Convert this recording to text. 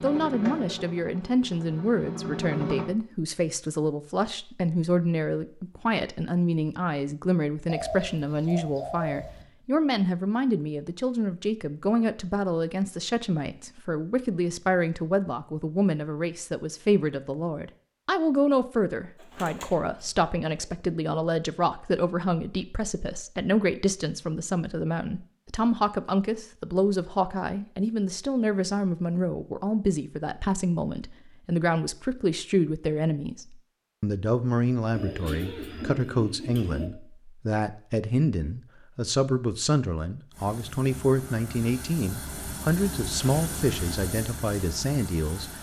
Though not admonished of your intentions in words, returned David, whose face was a little flushed, and whose ordinarily quiet and unmeaning eyes glimmered with an expression of unusual fire, your men have reminded me of the children of Jacob going out to battle against the Shechemites, for wickedly aspiring to wedlock with a woman of a race that was favored of the Lord. I will go no further, cried Cora, stopping unexpectedly on a ledge of rock that overhung a deep precipice, at no great distance from the summit of the mountain. The tomahawk of Uncas, the blows of Hawkeye, and even the still nervous arm of Monroe were all busy for that passing moment, and the ground was quickly strewed with their enemies. From the Dove Marine Laboratory, Cuttercoats, England, that at Hindon, a suburb of Sunderland, August 24, 1918, hundreds of small fishes identified as sand eels